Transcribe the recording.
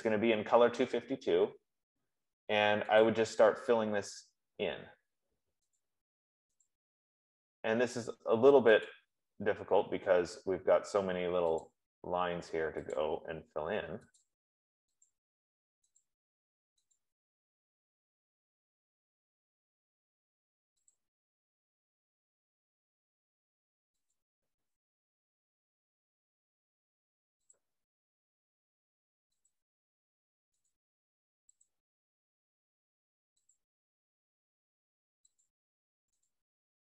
going to be in color 252. And I would just start filling this in. And this is a little bit difficult because we've got so many little lines here to go and fill in.